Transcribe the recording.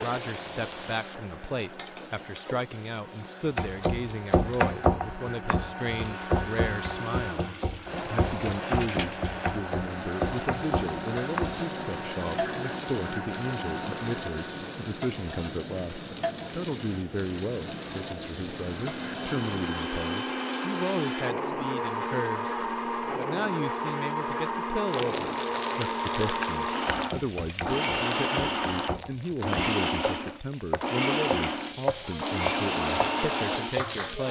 Roger stepped back from the plate after striking out and stood there gazing at Roy with one of his strange, rare smiles. Had begun early, you'll remember, with a vigil in a little sweet-stuff shop next door to the Angel at Midhurst. The decision comes at last. That'll do me very well, said Mr. Hoopdriver, terminating the pause. You've always had speed and curves, but now you seem able to get the pill over. That's the question. Otherwise, Bill will get next week, and he will have to wait until September, when the weather is often uncertain. Picture to take your place.